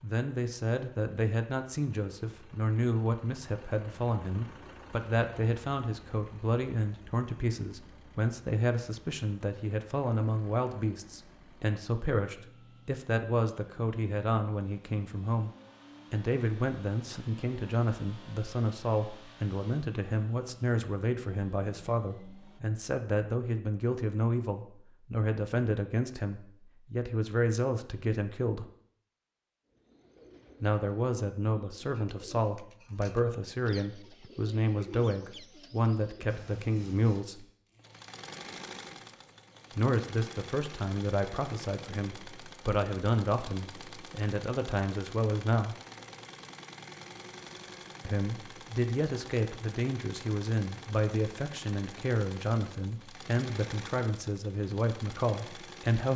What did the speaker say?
Then they said that they had not seen Joseph, nor knew what mishap had befallen him, but that they had found his coat bloody and torn to pieces, whence they had a suspicion that he had fallen among wild beasts, and so perished, if that was the coat he had on when he came from home. And David went thence, and came to Jonathan, the son of Saul, and lamented to him what snares were laid for him by his father, and said that though he had been guilty of no evil, nor had offended against him, yet he was very zealous to get him killed. Now there was at Nob a servant of Saul, by birth a Syrian, whose name was Doeg, one that kept the king's mules. Nor is this the first time that I prophesied for him, but I have done it often, and at other times as well as now. Him did yet escape the dangers he was in by the affection and care of Jonathan, and the contrivances of his wife Michal, and how